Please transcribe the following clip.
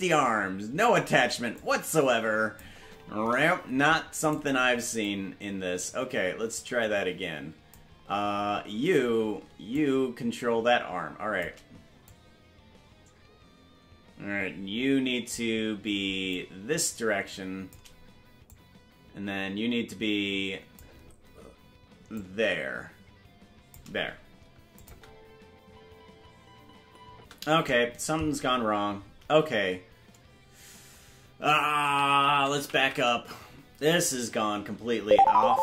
the arms, no attachment whatsoever. Not something I've seen in this. Okay, let's try that again. You control that arm. Alright. Alright, you need to be this direction. And then you need to be there. There. Okay, something's gone wrong. Okay. Let's back up. This has gone completely off.